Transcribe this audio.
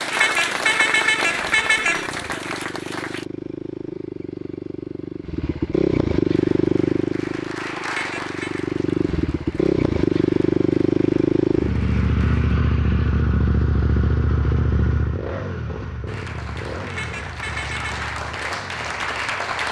(no speech)